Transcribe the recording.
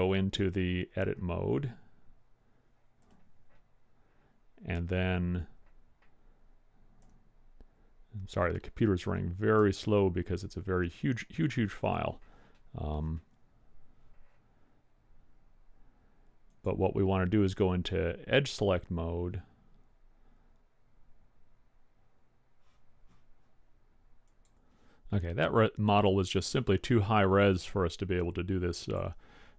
Go into the edit mode, and then, I'm sorry, the computer is running very slow because it's a very huge file. But what we want to do is go into edge select mode, okay, that model was just simply too high res for us to be able to do this